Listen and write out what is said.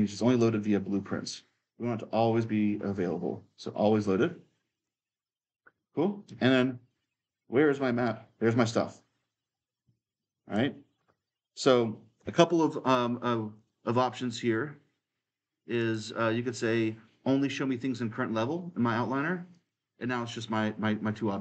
is only loaded via blueprints. We want it to always be available. So always loaded. Cool. And then where is my map? There's my stuff. All right. So a couple of options here is you could say only show me things in current level in my outliner. And now it's just my two objects.